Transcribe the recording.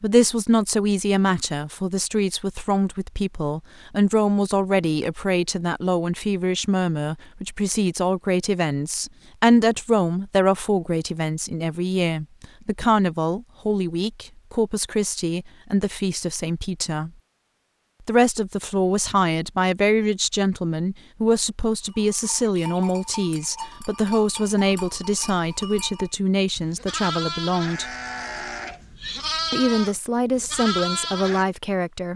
But this was not so easy a matter, for the streets were thronged with people, and Rome was already a prey to that low and feverish murmur which precedes all great events. And at Rome there are 4 great events in every year: the Carnival, Holy Week, Corpus Christi, and the Feast of St. Peter. The rest of the floor was hired by a very rich gentleman who was supposed to be a Sicilian or Maltese, but the host was unable to decide to which of the 2 nations the traveller belonged. Even the slightest semblance of a live character